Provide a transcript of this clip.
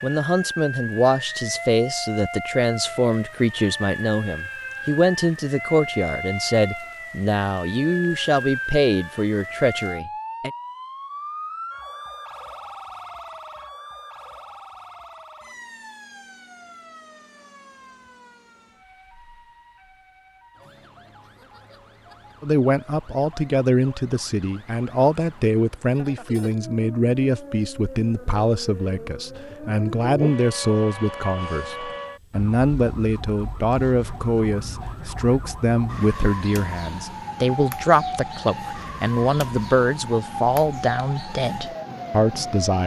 When the huntsman had washed his face so that the transformed creatures might know him, he went into the courtyard and said, "Now you shall be paid for your treachery." They went up all together into the city, and all that day with friendly feelings made ready a feast within the palace of Lycus, and gladdened their souls with converse. And none but Leto, daughter of Coeus, strokes them with her dear hands. They will drop the cloak, and one of the birds will fall down dead. Heart's desire.